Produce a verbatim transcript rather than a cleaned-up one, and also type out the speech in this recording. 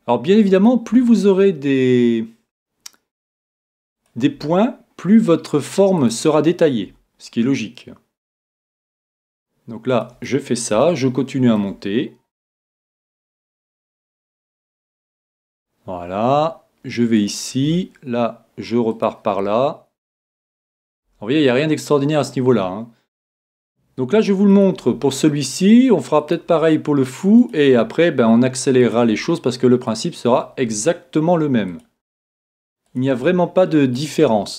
Alors bien évidemment, plus vous aurez des, des points, plus votre forme sera détaillée, ce qui est logique. Donc là, je fais ça, je continue à monter. Voilà, je vais ici, là, je repars par là. Vous voyez, il n'y a rien d'extraordinaire à ce niveau-là. Hein. Donc là, je vous le montre pour celui-ci. On fera peut-être pareil pour le fou. Et après, ben, on accélérera les choses parce que le principe sera exactement le même. Il n'y a vraiment pas de différence.